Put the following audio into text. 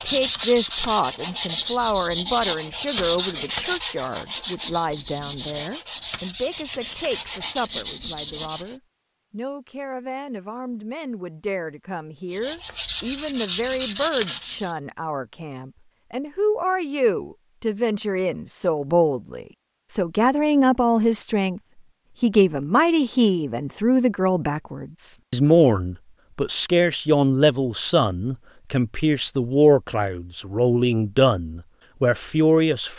Take this pot and some flour and butter and sugar over to the churchyard, which lies down there, and bake us a cake for supper," replied the robber. "No caravan of armed men would dare to come here. Even the very birds shun our camp. And who are you to venture in so boldly?" So gathering up all his strength, he gave a mighty heave and threw the girl backwards. "'Tis morn, but scarce yon level sun can pierce the war clouds rolling dun, where furious